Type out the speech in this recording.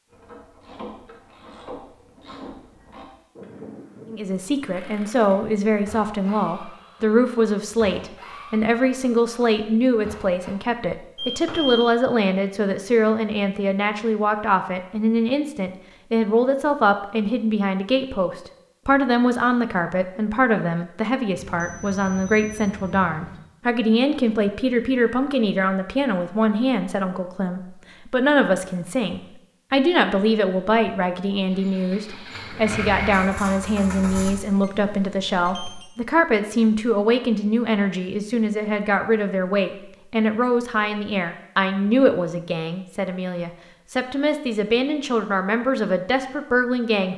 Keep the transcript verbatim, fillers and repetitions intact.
Is a secret, and so is very soft in law. The roof was of slate, and every single slate knew its place and kept it. It tipped a little as it landed, so that Cyril and Anthea naturally walked off it, and in an instant it had rolled itself up and hidden behind a gate-post. Part of them was on the carpet, and part of them, the heaviest part, was on the great central darn. "Raggedy Ann can play Peter Peter Pumpkin Eater on the piano with one hand," said Uncle Clem, "but none of us can sing." "I do not believe it will bite," Raggedy Andy mused, as he got down upon his hands and knees and looked up into the shell. The carpet seemed to awaken to new energy as soon as it had got rid of their weight, and it rose high in the air. "I knew it was a gang," said Amelia. "Septimus, these abandoned children are members of a desperate burgling gang